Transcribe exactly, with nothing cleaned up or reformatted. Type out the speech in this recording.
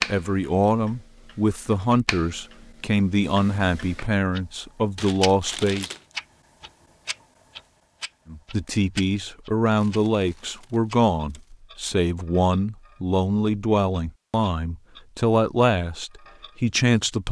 Every autumn, with the hunters, came the unhappy parents of the lost baby. The teepees around the lakes were gone, save one lonely dwelling. Climb till at last he chanced upon